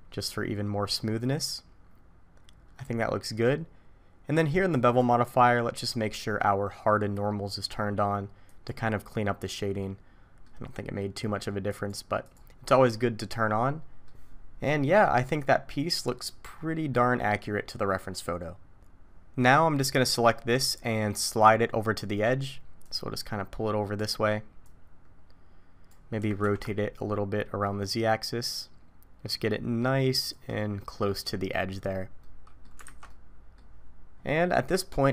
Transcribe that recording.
just for even more smoothness. I think that looks good. And then here in the bevel modifier, let's just make sure our harden normals is turned on to kind of clean up the shading. I don't think it made too much of a difference, but it's always good to turn on. And yeah, I think that piece looks pretty darn accurate to the reference photo. Now I'm just going to select this and slide it over to the edge. So we'll just kind of pull it over this way. Maybe rotate it a little bit around the z-axis. Just get it nice and close to the edge there. And at this point,